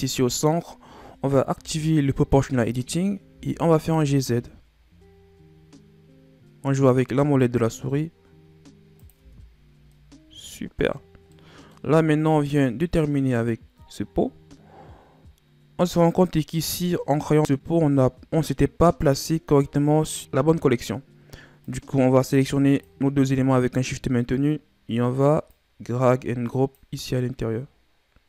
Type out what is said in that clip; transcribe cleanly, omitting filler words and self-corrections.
Ici au centre, on va activer le Proportional Editing et on va faire un GZ. On joue avec la molette de la souris. Super. Là maintenant on vient de terminer avec ce pot. On se rend compte qu'ici en créant ce pot, on s'était pas placé correctement sur la bonne collection. Du coup on va sélectionner nos deux éléments avec un shift maintenu et on va drag and drop ici à l'intérieur.